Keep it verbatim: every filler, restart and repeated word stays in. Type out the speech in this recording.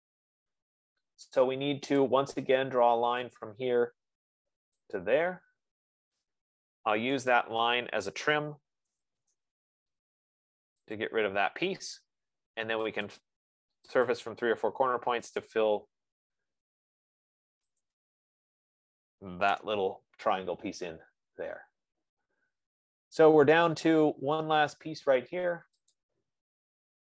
So we need to, once again, draw a line from here to there. I'll use that line as a trim to get rid of that piece. And then we can surface from three or four corner points to fill that little triangle piece in there. So we're down to one last piece right here.